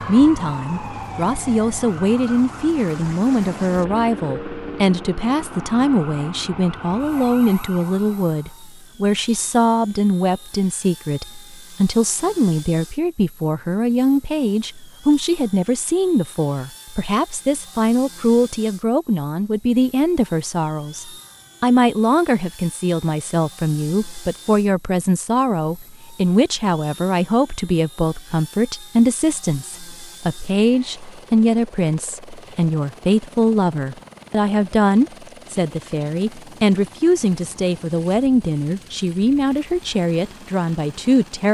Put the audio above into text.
Meantime, Graciosa waited in fear the moment of her arrival, and to pass the time away she went all alone into a little wood, where she sobbed and wept in secret, until suddenly there appeared before her a young page whom she had never seen before. Perhaps this final cruelty of Grognon would be the end of her sorrows. I might longer have concealed myself from you, but for your present sorrow, in which, however, I hope to be of both comfort and assistance, a page and yet a prince, and your faithful lover. "I have done," said the fairy, and refusing to stay for the wedding dinner, she remounted her chariot, drawn by two terrible